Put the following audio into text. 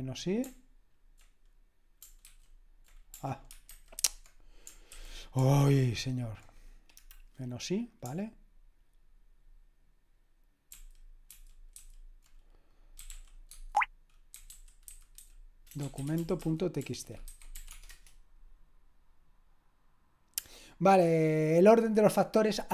así. Ah. ¡Ay, señor! Menos sí, ¿vale? Documento.txt. Vale, el orden de los factores